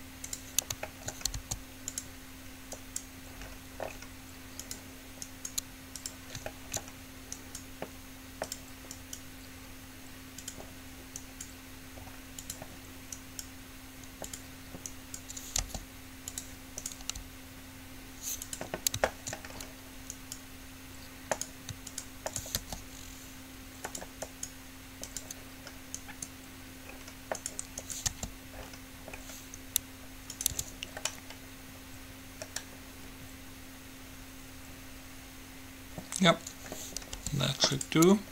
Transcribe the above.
Yep, that should do.